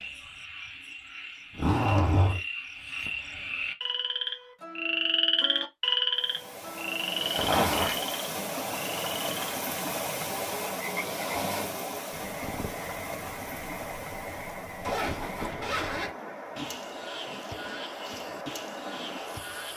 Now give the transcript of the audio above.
(no speech)